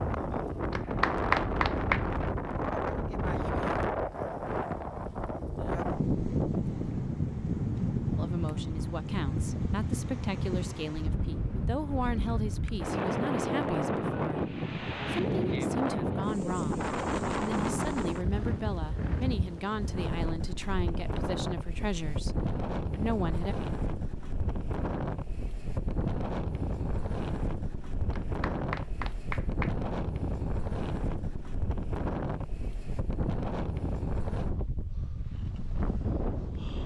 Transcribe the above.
Of emotion is what counts, not the spectacular scaling of Pete. Though Huarn held his peace, he was not as happy as before. Something seemed to have gone wrong, and then he suddenly remembered Bella. Many had gone to the island to try and get possession of her treasures. No one had ever...